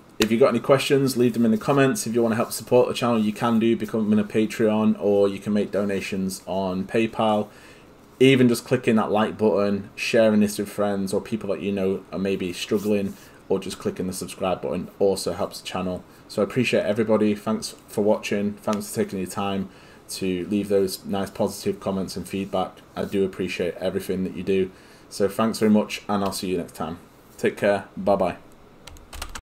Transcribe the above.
If you've got any questions, leave them in the comments. If you want to help support the channel, you can do, becoming a Patreon, or you can make donations on PayPal. Even just clicking that like button, sharing this with friends or people that you know are maybe struggling, or just clicking the subscribe button also helps the channel. So I appreciate everybody. Thanks for watching. Thanks for taking your time to leave those nice positive comments and feedback. I do appreciate everything that you do. So thanks very much, and I'll see you next time. Take care. Bye-bye.